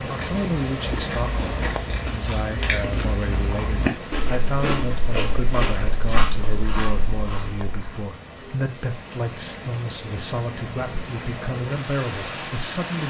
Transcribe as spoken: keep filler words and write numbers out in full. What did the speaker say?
Actually, we reached Stockholm, as I have already related. I found that my good mother had gone to her reward more than a year before, and the death-like stillness of the solitude rapidly becoming unbearable, I suddenly